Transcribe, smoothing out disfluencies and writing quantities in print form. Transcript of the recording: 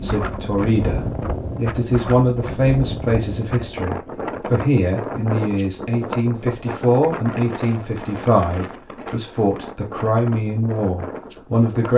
Taurida, yet it is one of the famous places of history, for here, in the years 1854 and 1855, was fought the Crimean War, one of the